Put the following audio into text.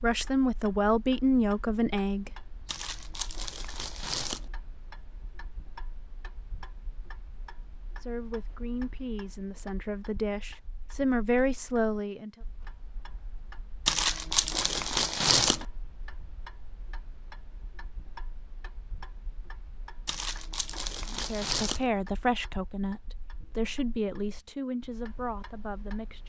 Brush them with the well-beaten yolk of an egg. Serve with green peas in the center of the dish. Simmer very slowly until prepare the fresh coconut. There should be at least 2 inches of broth above the mixture.